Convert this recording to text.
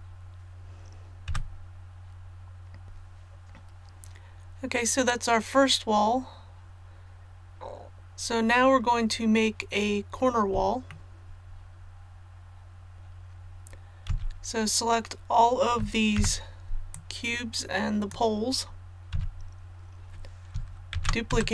Okay, so that's our first wall. So now we're going to make a corner wall. So select all of these cubes and the poles, duplicate